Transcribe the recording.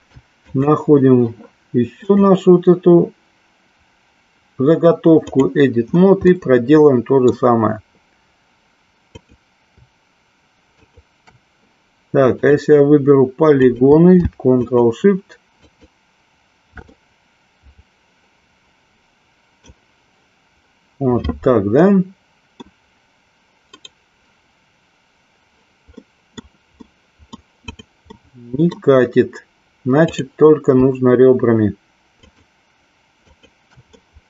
Находим еще нашу вот эту заготовку Edit Mode и проделаем то же самое. Так, а если я выберу полигоны, Ctrl-Shift, вот так, да? Не катит. Значит, только нужно ребрами.